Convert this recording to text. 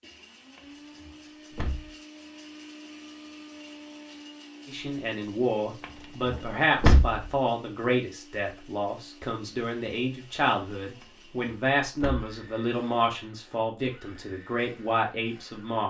And in war, but perhaps by far the greatest death loss comes during the age of childhood, when vast numbers of the little Martians fall victim to the great white apes of Mars.